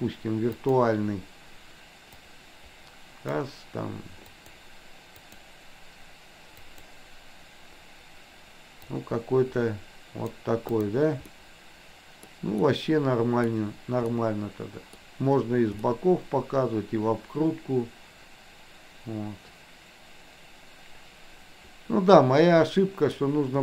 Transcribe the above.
допустим, виртуальный. Раз, там. Ну, какой-то вот такой, да? Ну, вообще нормально тогда. Можно и с боков показывать, и в обкрутку. Вот. Ну да, моя ошибка, что нужно